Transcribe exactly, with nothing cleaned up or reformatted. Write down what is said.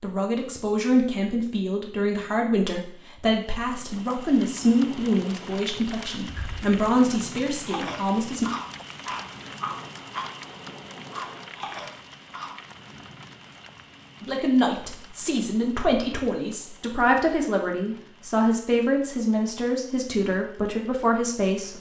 The rugged exposure in camp and field during the hard winter that had passed had roughened the smooth blooming boyish complexion and bronzed his fair skin almost as much. Like a knight seasoned in twenty tourneys. Deprived of his liberty, saw his favourites, his ministers, his tutor, butchered before his face,